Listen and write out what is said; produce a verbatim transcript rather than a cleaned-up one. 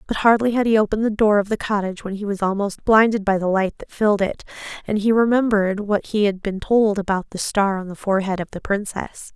But hardly had he opened the door of the cottage when he was almost blinded by the light that filled it, and he remembered what he had been told about the star on the forehead of the princess.